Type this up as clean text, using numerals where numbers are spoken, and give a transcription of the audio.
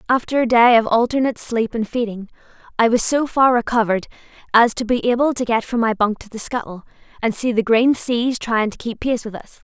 After a day of alternate sleep and feeding, I was so far recovered as to be able to get from my bunk to the scuttle and see the green seas trying to keep pace with us.